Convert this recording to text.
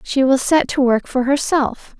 She will set to work for herself.